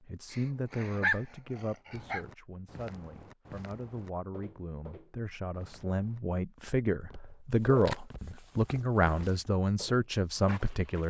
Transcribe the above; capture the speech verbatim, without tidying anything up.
It seemed that they were about to give up the search when suddenly, from out of the watery gloom, there shot a slim white figure. The girl, looking around as though in search of some particular